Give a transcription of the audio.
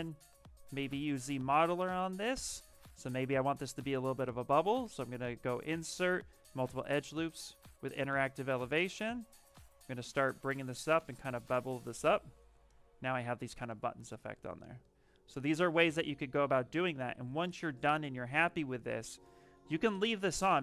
maybe use the modeler on this. So maybe I want this to be a little bit of a bubble. So I'm going to go insert multiple edge loops with interactive elevation. I'm going to start bringing this up and kind of bubble this up. Now I have these kind of buttons effect on there. So these are ways that you could go about doing that. And once you're done and you're happy with this, you can leave this on.